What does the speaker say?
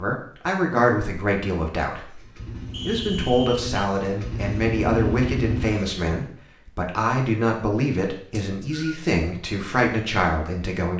I regard with a great deal of doubt. It has been told of Saladin and many other wicked and famous men, but I do not believe it is an easy thing to frighten a child into going